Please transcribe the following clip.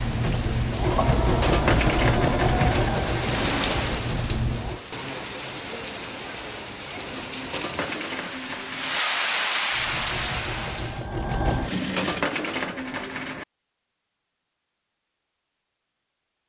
(no speech)